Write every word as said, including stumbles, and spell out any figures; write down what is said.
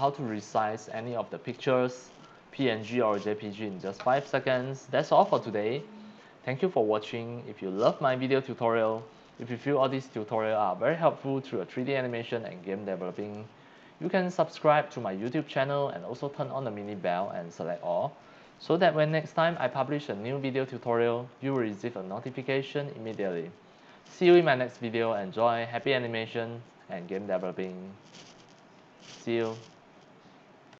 how to resize any of the pictures, P N G or J P G in just five seconds. That's all for today. Thank you for watching. If you love my video tutorial, if you feel all these tutorials are very helpful to your three D animation and game developing, you can subscribe to my YouTube channel and also turn on the mini bell and select all, so that when next time I publish a new video tutorial, you will receive a notification immediately. See you in my next video. Enjoy happy animation and game developing. See you.